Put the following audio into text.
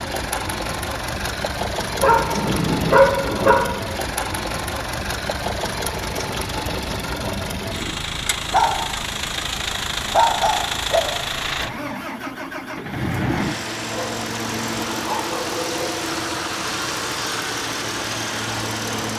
(no speech)